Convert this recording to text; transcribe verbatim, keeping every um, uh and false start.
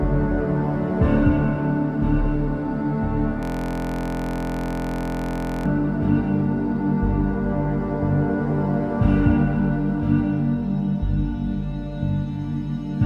(no speech)